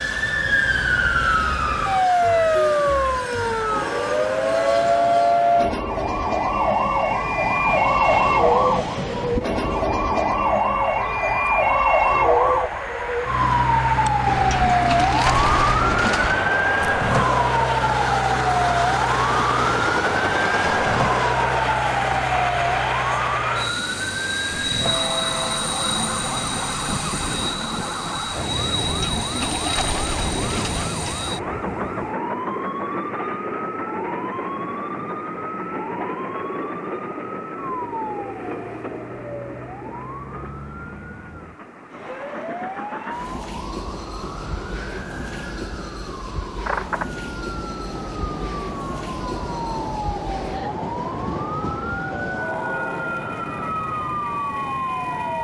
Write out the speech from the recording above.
(no speech)